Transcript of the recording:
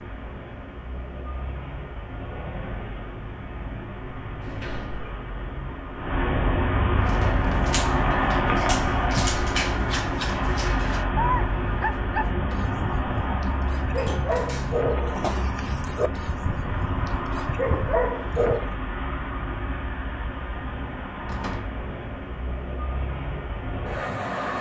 (no speech)